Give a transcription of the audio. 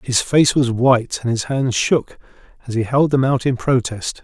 His face was white and his hands shook as he held them out in protest.